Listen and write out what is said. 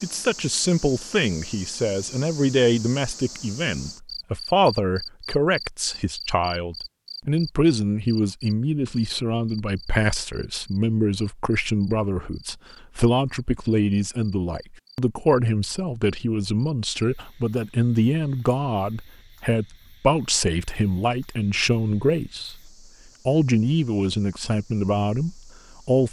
It's such a simple thing, he says, an everyday domestic event. A father corrects his child. And in prison he was immediately surrounded by pastors, members of Christian brotherhoods, philanthropic ladies and the like. The court himself that he was a monster, but that in the end God had vouchsafed him light and shown grace. All Geneva was in excitement about him. All